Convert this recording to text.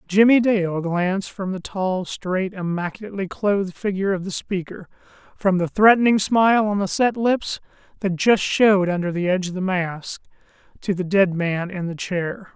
Jimmie Dale glanced from the tall, straight, immaculately clothed figure of the speaker, from the threatening smile on the set lips that just showed under the edge of the mask, to the dead man in the chair.